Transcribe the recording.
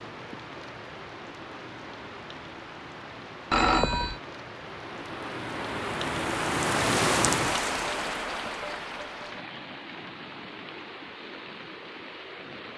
(no speech)